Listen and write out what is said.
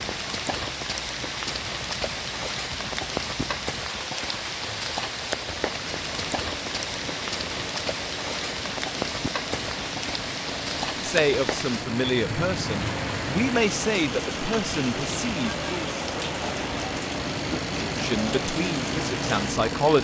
Say of some familiar person, we may say that the person perceived is between physics and psychology.